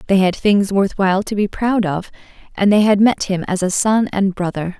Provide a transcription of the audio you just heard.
They had things worthwhile to be proud of, and they had met him as a son and brother.